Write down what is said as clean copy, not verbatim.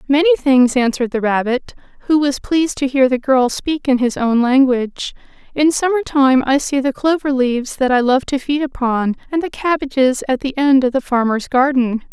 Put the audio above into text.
"Many things," answered the rabbit, who was pleased to hear the girl speak in his own language. "In summertime I see the clover leaves that I love to feed upon, and the cabbages at the end of the farmer's garden.